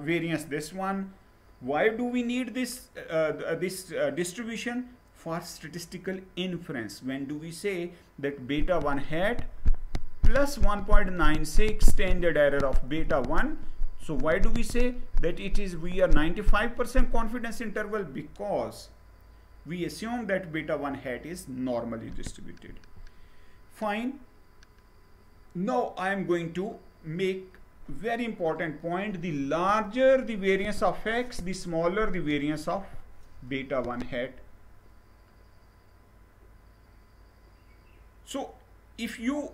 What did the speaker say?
variance this one. Why do we need this distribution? For statistical inference. When do we say that beta 1 hat plus 1.96 standard error of beta 1? So why do we say that we are 95% confidence interval? Because we assume that beta 1 hat is normally distributed. Fine. Now I am going to make very important point. The larger the variance of x, the smaller the variance of beta 1 hat. So if you